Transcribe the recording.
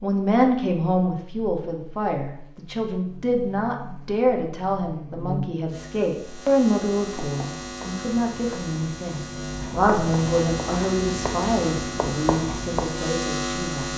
When the man came home with fuel for the fire, the children did not dare to tell him the monkey had escaped. Their mother were poor and could not give him anything. Rosamond would have utterly despised the wee simple place of a shoe house.